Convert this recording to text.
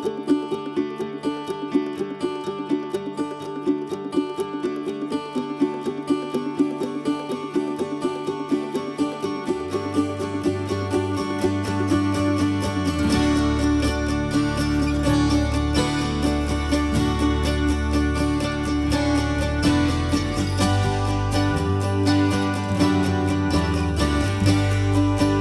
(no speech)